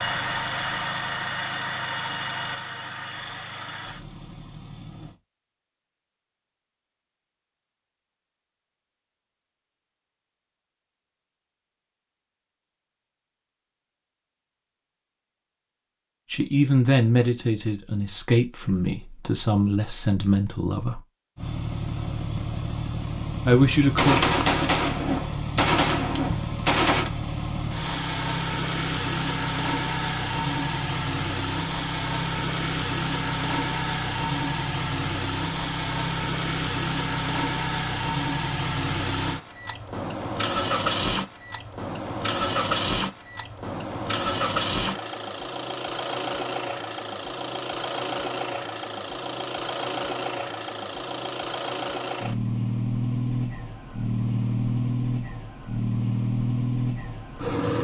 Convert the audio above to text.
She even then meditated an escape from me to some less sentimental lover. I wish you to call...